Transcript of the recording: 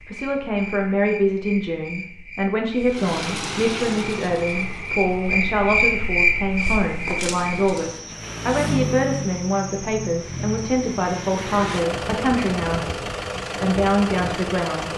Priscilla came for a merry visit in June, and when she had gone, Mr. and Mrs. Irving, Paul and Charlotta the Fourth came home for July and August. I read the advertisement in one of the papers and was tempted by the false title, A Country House, and bowing down to the ground,